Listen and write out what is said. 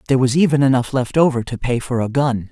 There was even enough left over to pay for a gun.